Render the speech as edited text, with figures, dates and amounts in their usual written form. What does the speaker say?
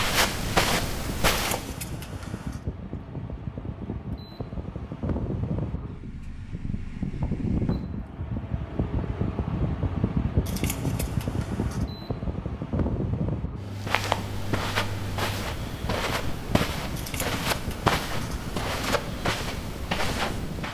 (no speech)